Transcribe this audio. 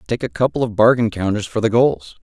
Take a couple of bargain counters for the goals.